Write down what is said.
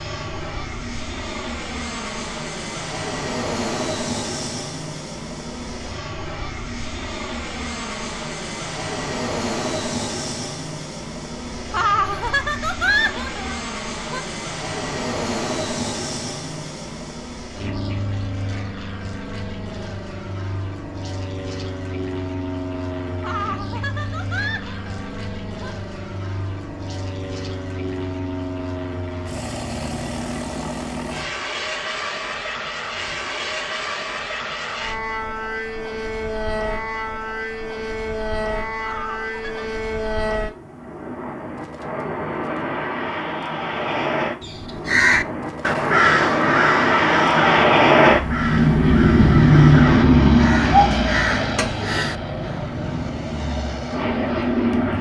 (no speech)